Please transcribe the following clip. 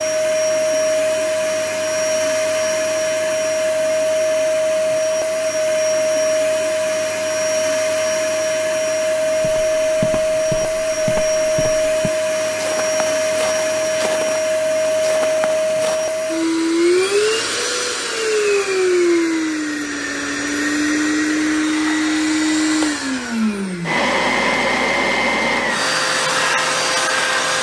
(no speech)